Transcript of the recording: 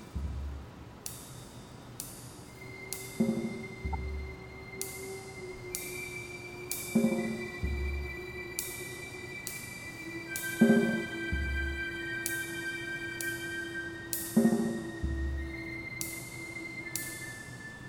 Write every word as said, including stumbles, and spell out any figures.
(no speech)